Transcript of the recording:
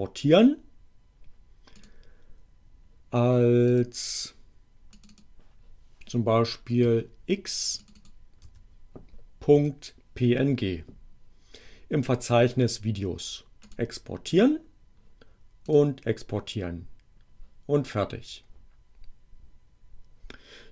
Portieren als zum Beispiel x.png im Verzeichnis Videos. Exportieren und fertig.